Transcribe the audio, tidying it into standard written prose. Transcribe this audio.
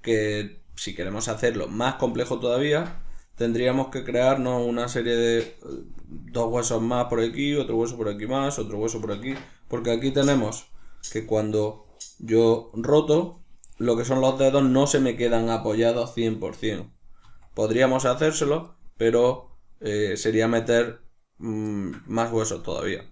que si queremos hacerlo más complejo todavía, tendríamos que crearnos una serie de 2 huesos más por aquí, otro hueso por aquí más, otro hueso por aquí, porque aquí tenemos que cuando yo roto, lo que son los dedos no se me quedan apoyados 100%. Podríamos hacérselo, pero sería meter más huesos todavía.